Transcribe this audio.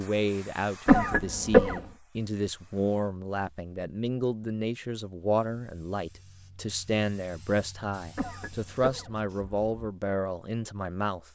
wade out into the sea, into this warm lapping that mingled the natures of water and light, to stand there breast high, to thrust my revolver barrel into my mouth,